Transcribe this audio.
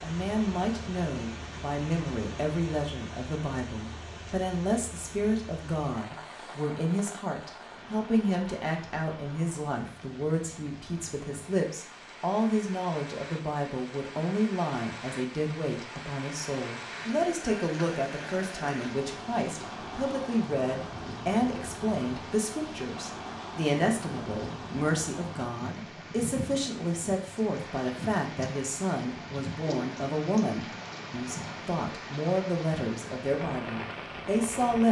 A man might know by memory every letter of the Bible, but unless the Spirit of God were in his heart, helping him to act out in his life the words he repeats with his lips, all his knowledge of the Bible would only lie as a dead weight upon his soul. Let us take a look at the first time in which Christ publicly read and explained the Scriptures. The inestimable mercy of God is sufficiently set forth by the fact that his Son was born of a woman. Thought more of the letters of their Bible. They saw